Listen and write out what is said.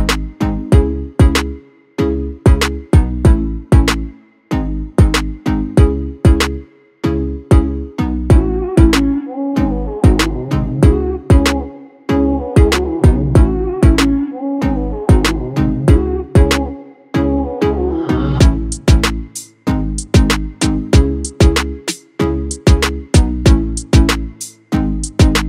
(no speech)